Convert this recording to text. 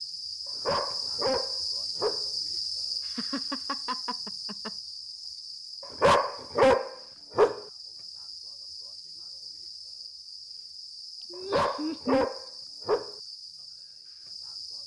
(no speech)